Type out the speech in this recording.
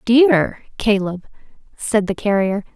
"Dear Caleb," said the carrier,